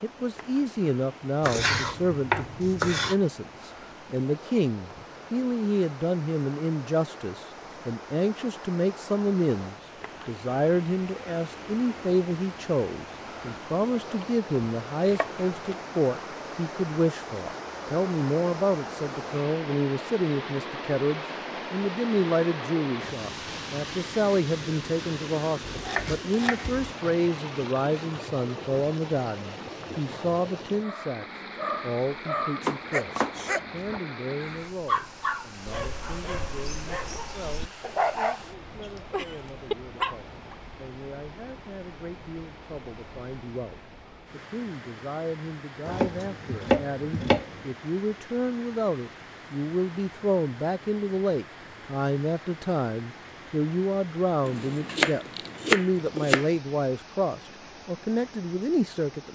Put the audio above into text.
It was easy enough now for the servant to prove his innocence, and the king, feeling he had done him an injustice, and anxious to make some amends, desired him to ask any favor he chose, and promised to give him the highest post at court he could wish for. "Tell me more about it," said the colonel, when he was sitting with Mr. Kettledge in the dimly lighted jewelry shop, after Sally had been taken to the hospital. But when the first rays of the rising sun fell on the garden, he saw the tin sacks all completely filled, standing there in a row, and not a single grain missing. "Well, let us say another word about it. Only I have had a great deal of trouble to find you out." The king desired him to dive after it, adding, "If you return without it, you will be thrown back into the lake, time after time, till you are drowned in its depths." He knew that my lathe wires crossed, or connected with any circuit that